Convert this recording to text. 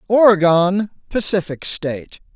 Oregon, Pacific State.